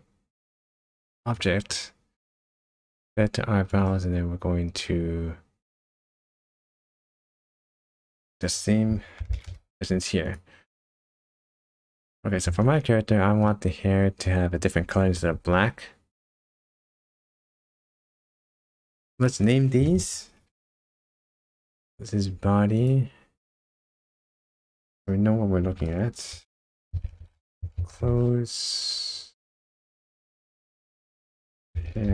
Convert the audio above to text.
object, set to eyeballs, and then we're going to the same distance here. Okay, so for my character, I want the hair to have a different color instead of black. Let's name these. This is body. We know what we're looking at. Clothes.